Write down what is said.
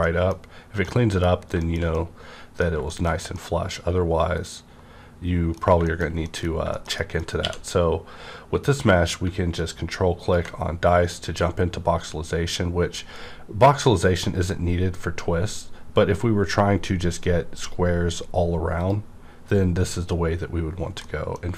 right up. If it cleans it up, then you know that it was nice and flush. Otherwise, you probably are going to need to check into that. So with this mesh, we can just control click on dice to jump into voxelization, which voxelization isn't needed for twists, but if we were trying to just get squares all around, then this is the way that we would want to go. In